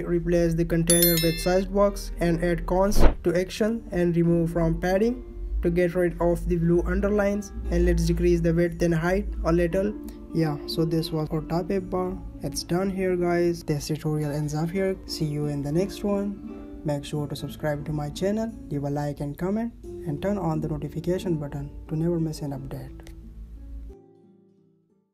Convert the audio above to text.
Replace the container with sized box and add cons to action and remove from padding to get rid of the blue underlines, and let's decrease the width and height a little. Yeah, so this was our topic bar. It's done here guys. This tutorial ends up here. See you in the next one. Make sure to subscribe to my channel, leave a like and comment, and turn on the notification button to never miss an update.